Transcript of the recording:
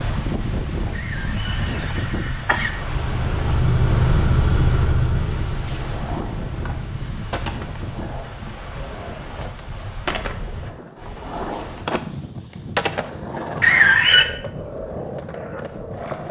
(no speech)